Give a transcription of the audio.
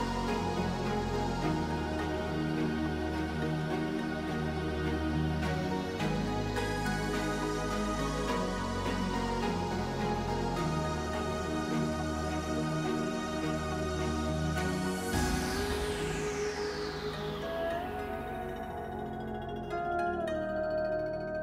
(no speech)